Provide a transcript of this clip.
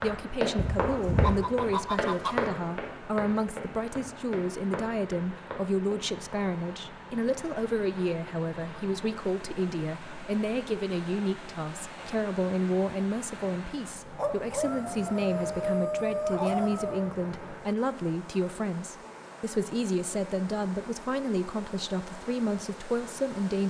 The occupation of Kabul and the glorious Battle of Kandahar are amongst the brightest jewels in the diadem of your lordship's baronage. In a little over a year, however, he was recalled to India, and there given a unique task. Terrible in war and merciful in peace, your excellency's name has become a dread to the enemies of England and lovely to your friends. This was easier said than done, but was finally accomplished after 3 months of toilsome and dangerous